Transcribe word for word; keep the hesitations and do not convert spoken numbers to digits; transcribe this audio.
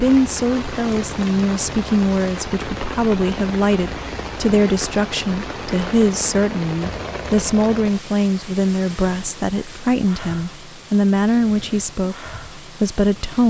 been so perilously near speaking words which would probably have lighted to their destruction, to his certainly, the smouldering flames within their breast, that it frightened him, and the manner in which he spoke was but a tone